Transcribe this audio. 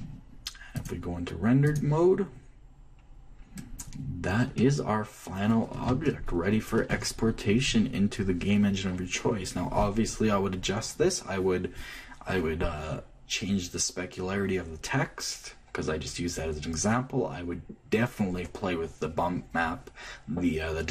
If we go into rendered mode, that is our final object ready for exportation into the game engine of your choice. Now obviously I would adjust this. I would change the specularity of the text, because I just use that as an example. I would definitely play with the bump map, the